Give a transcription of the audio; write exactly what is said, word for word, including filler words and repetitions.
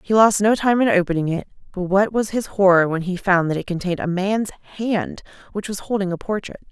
He lost no time in opening it, but what was his horror when he found that it contained a man's hand, which was holding a portrait.